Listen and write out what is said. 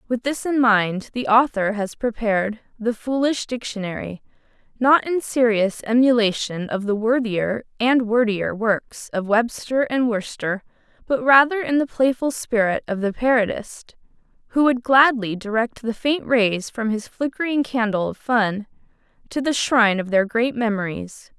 With this in mind, the author has prepared the Foolish Dictionary, not in serious emulation of the worthier and wordier works of Webster and Worcester, but rather in the playful spirit of the parodist, who would gladly direct the faint rays from his flickering candle of fun to the shrine of their great memories,